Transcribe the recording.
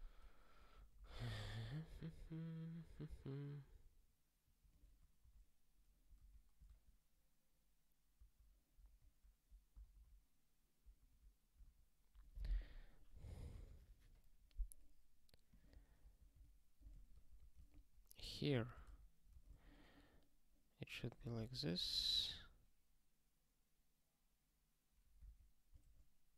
Here it should be like this.